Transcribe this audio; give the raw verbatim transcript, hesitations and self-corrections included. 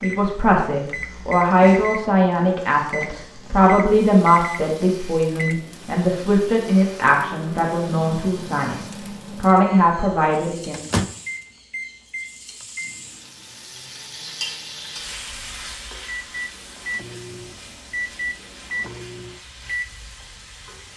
It was prussic, or hydrocyanic acid, probably the most deadly poison and the swiftest in its action that was known to science. Carling had provided against it.